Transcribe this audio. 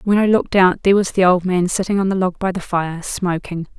When I looked out, there was the old man sitting on the log by the fire, smoking.